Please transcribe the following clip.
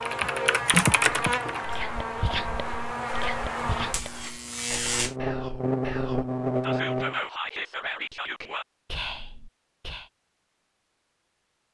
(no speech)